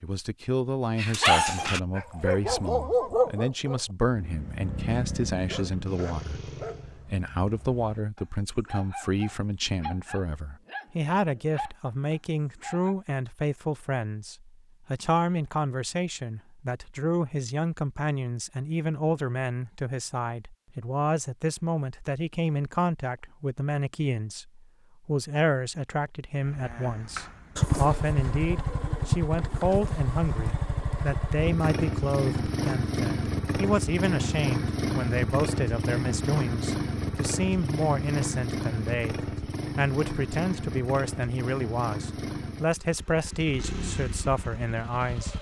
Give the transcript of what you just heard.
It was to kill the lion herself and cut him up very small, and then she must burn him and cast his ashes into the water. And out of the water the prince would come free from enchantment forever. He had a gift of making true and faithful friends, a charm in conversation that drew his young companions and even older men to his side. It was at this moment that he came in contact with the Manichaeans, whose errors attracted him at once. Often, indeed, she went cold and hungry, that they might be clothed and fed. He was even ashamed, when they boasted of their misdoings, to seem more innocent than they, and would pretend to be worse than he really was, lest his prestige should suffer in their eyes.